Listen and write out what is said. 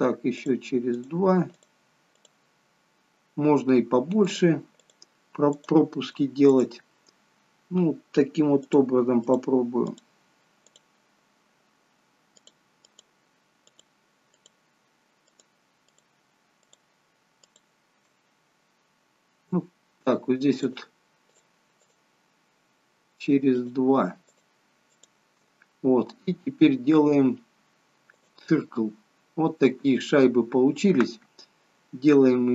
Так, еще через 2. Можно и побольше пропуски делать. Ну, таким вот образом попробую. Ну, так, вот здесь вот через 2. Вот. И теперь делаем циркл. Вот такие шайбы получились. Делаем